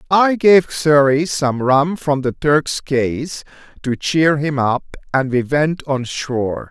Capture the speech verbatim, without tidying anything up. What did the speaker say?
I gave Xuri some rum from the Turk's case to cheer him up, and we went on shore.